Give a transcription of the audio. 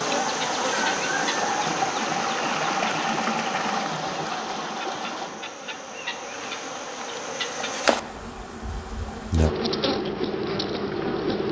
Ja.